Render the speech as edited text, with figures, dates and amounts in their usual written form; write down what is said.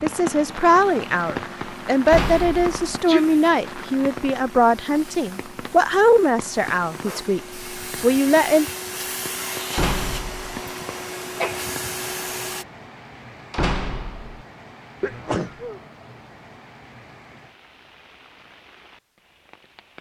This is his prowling hour, and but that it is a stormy night, he would be abroad hunting. What ho, Master Owl, he squeaked. Will you let him?